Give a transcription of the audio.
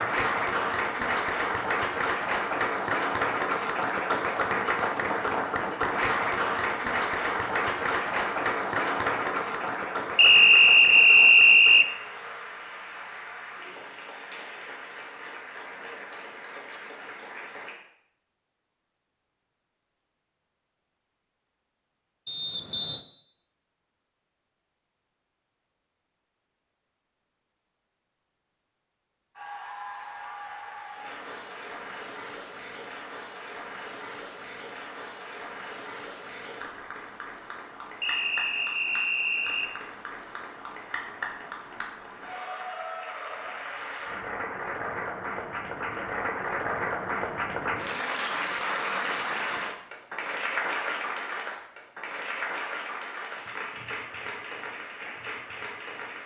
(no speech)